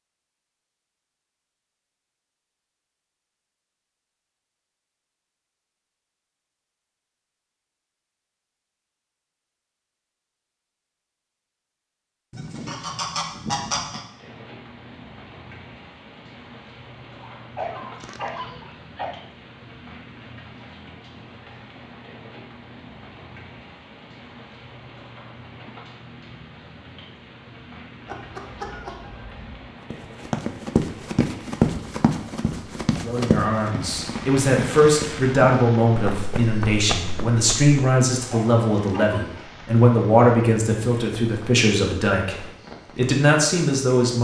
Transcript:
Your arms. It was that first redoubtable moment of inundation, when the stream rises to the level of the levee, and when the water begins to filter through the fissures of a dike. It did not seem as though his